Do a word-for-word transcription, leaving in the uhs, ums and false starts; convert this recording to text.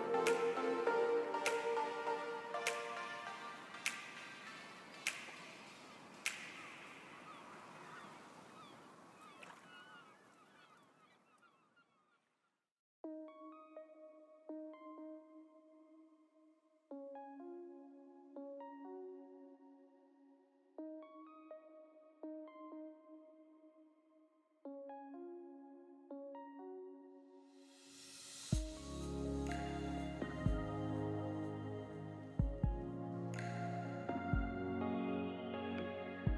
(no speech)